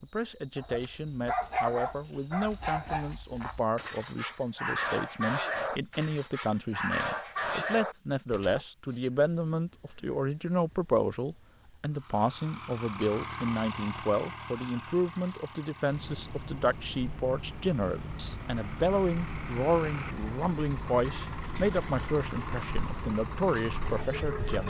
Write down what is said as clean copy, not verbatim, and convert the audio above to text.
The press met, however, with no countenance on the part of responsible statesmen in any of the countries named. It led, nevertheless, to the abandonment of the original proposal and the passing of a bill in 1912 for the improvement of the defences of the Dutch seaports generally. And a bellowing, roaring, rumbling voice made up my first impression of the notorious Professor Jelling.